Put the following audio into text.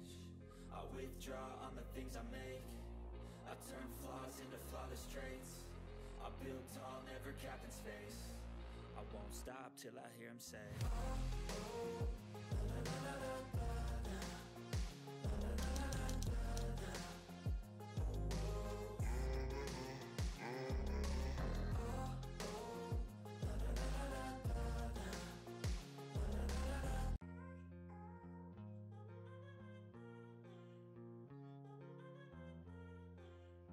I withdraw on the things I make. I turn flaws into flawless traits. I build tall, never capped in space. I won't stop till I hear him say, oh, oh, la, la, la, la, la, la.